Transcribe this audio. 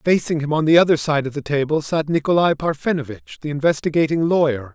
Facing him on the other side of the table sat Nikolai Parfenovich, the investigating lawyer,